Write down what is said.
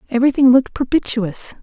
Everything looked propitious.